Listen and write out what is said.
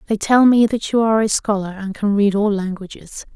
They tell me that you are a scholar and can read all languages.